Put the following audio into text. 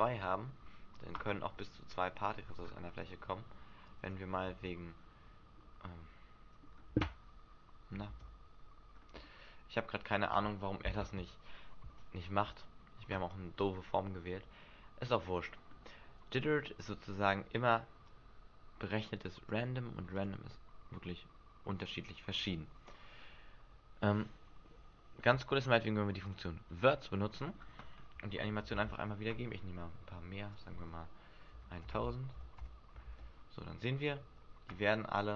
haben, dann können auch bis zu 2 Particles aus einer Fläche kommen. Wenn wir mal wegen ich habe gerade keine Ahnung, warum er das nicht macht. Wir haben auch eine doofe Form gewählt. Ist auch wurscht. Jitter ist sozusagen immer berechnetes Random und Random ist wirklich unterschiedlich verschieden. Ganz cool ist meinetwegen, wenn wir die Funktion Words benutzen und die Animation einfach einmal wiedergeben. Ich nehme mal ein paar mehr, sagen wir mal 1000. So, dann sehen wir, die werden alle